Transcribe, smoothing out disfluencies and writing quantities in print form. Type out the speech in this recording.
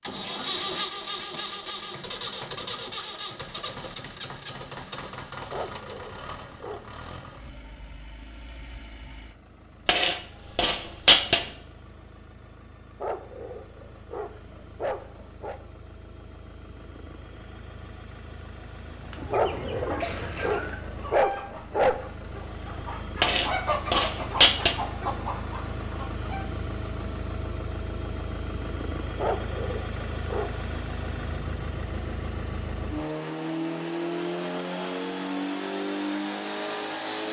(no speech)